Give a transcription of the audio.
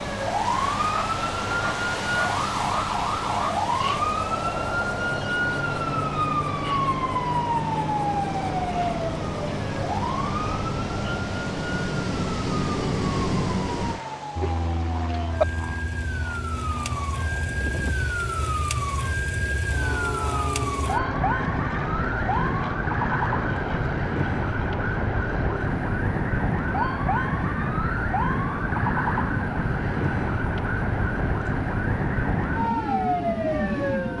(no speech)